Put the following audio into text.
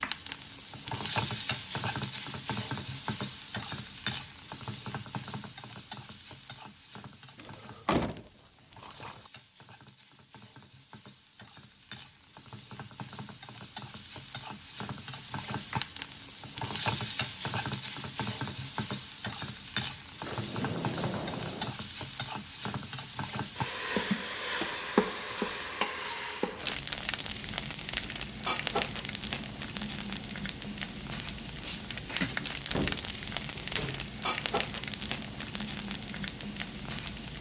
(no speech)